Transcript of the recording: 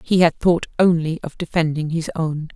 He had thought only of defending his own.